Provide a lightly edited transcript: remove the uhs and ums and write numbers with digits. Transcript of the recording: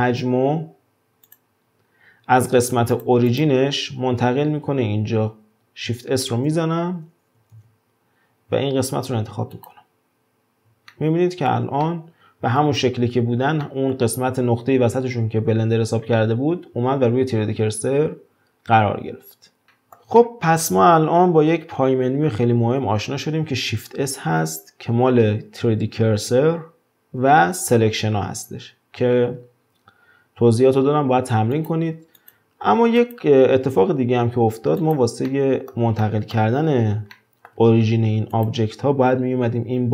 حجمو از قسمت اوریجینش منتقل میکنه اینجا. شیفت اس رو میزنم و این قسمت رو انتخاب میکنم. میبینید که الان به همون شکلی که بودن اون قسمت نقطه‌ای وسطشون که بلندر حساب کرده بود اومد و روی تیر کرسر قرار گرفت. خب پس ما الان با یک پای منوی خیلی مهم آشنا شدیم که شیفت اس هست که مال 3D کرسر و سلکشن ها هستش که توضیحات رو دادم، باید تمرین کنید. اما یک اتفاق دیگه هم که افتاد، ما واسه منتقل کردن اوریجین این آبجکت ها باید می اومدیم این